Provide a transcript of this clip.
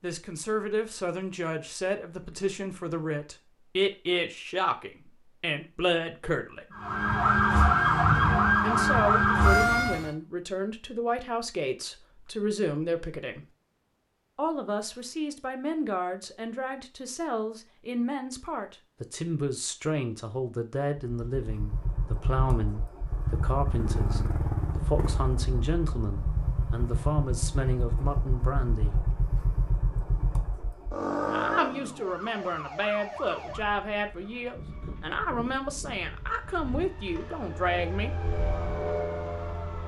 This conservative Southern judge said of the petition for the writ, "It is shocking and blood-curdling." And so, 41 women returned to the White House gates to resume their picketing. All of us were seized by men guards and dragged to cells in Men's Part. The timbers strained to hold the dead and the living, the ploughmen, the carpenters, the fox-hunting gentlemen, and the farmers smelling of mutton brandy. I'm used to remembering a bad foot, which I've had for years, and I remember saying, "I come with you, don't drag me."